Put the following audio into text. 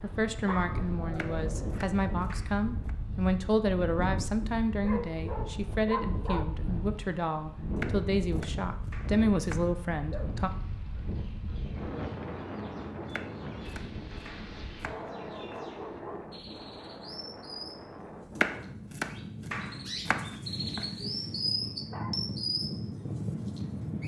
Her first remark in the morning was, "Has my box come?" And when told that it would arrive sometime during the day, she fretted and fumed and whipped her doll until Daisy was shocked. Demi was his little friend.